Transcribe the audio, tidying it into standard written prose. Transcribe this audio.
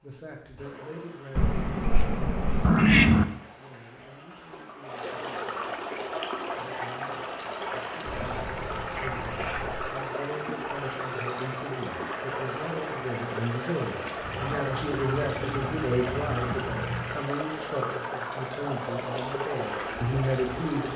the fact that Lady Grantham is a beautiful woman, and each one of the accusations that stated that whatever punishment had been severe, it was not altogether undeserved, and now she had been left as a widowed bride to come on the troubles of paternity and decay. He had approved